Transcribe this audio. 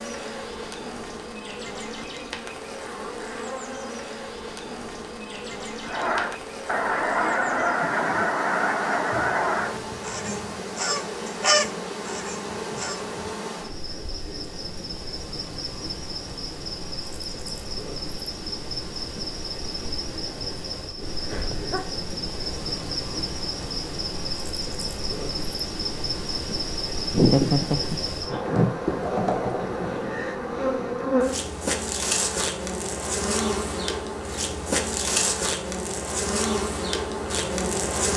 (no speech)